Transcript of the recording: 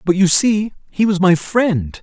But you see, he was my friend.